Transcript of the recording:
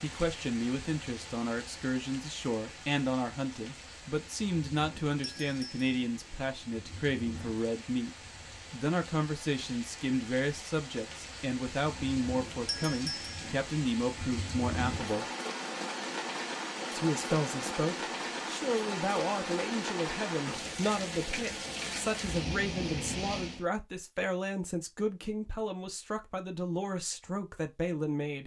He questioned me with interest on our excursions ashore and on our hunting, but seemed not to understand the Canadian's passionate craving for red meat. Then our conversation skimmed various subjects, and without being more forthcoming, Captain Nemo proved more affable. To his fellows he spoke. Surely thou art an angel of heaven, not of the pit, such as have ravened and slaughtered throughout this fair land since good King Pellam was struck by the dolorous stroke that Balin made.